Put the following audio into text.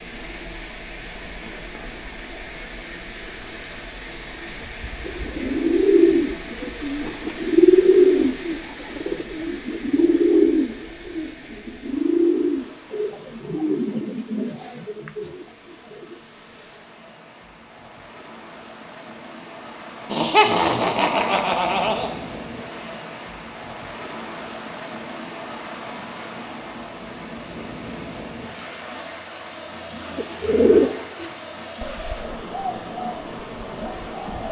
(no speech)